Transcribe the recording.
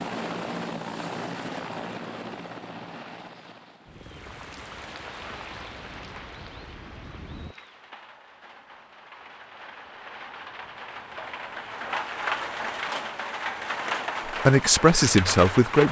and expresses himself with great